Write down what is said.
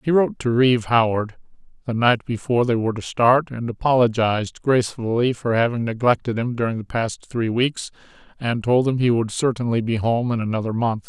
He wrote to Reeve Howard the night before they were to start and apologized gracefully for having neglected him during the past 3 weeks and told him he would certainly be home in another month.